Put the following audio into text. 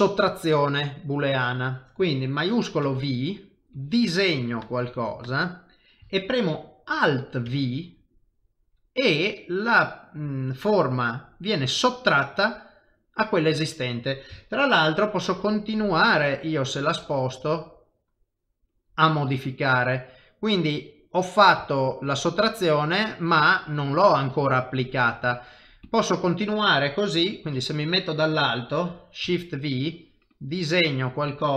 sottrazione booleana. Quindi maiuscolo V, disegno qualcosa e premo Alt V e la forma viene sottratta a quella esistente. Tra l'altro posso continuare io, se la sposto, a modificare. Quindi ho fatto la sottrazione ma non l'ho ancora applicata. Posso continuare così, quindi se mi metto dall'alto, Shift V, disegno qualcosa